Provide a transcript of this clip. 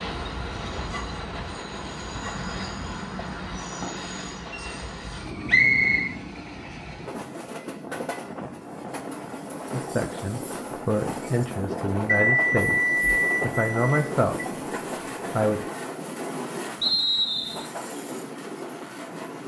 Section for entrance to the United States. If I know myself, I would